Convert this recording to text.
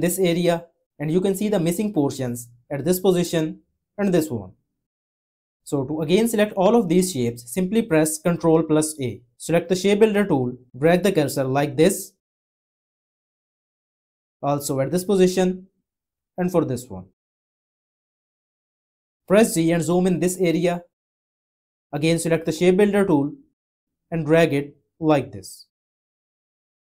this area, and you can see the missing portions at this position and this one. So to again select all of these shapes, simply press Ctrl+A. Select the shape builder tool, drag the cursor like this, also at this position and for this one. Press G and zoom in this area. Again select the shape builder tool and drag it like this.